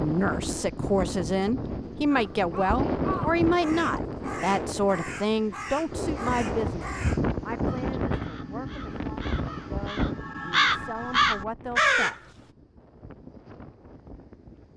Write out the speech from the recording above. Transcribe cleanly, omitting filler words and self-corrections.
nurse sick horses in. He might get well, or he might not. That sort of thing don't suit my business. My plan is to work them as long as they go and sell them for what they'll sell.